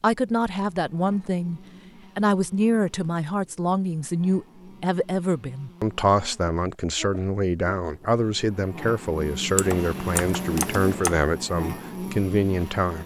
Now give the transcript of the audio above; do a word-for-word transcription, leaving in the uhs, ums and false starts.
I could not have that one thing, and I was nearer to my heart's longings than you have ever been. Some tossed them unconcernedly down. Others hid them carefully, asserting their plans to return for them at some convenient time.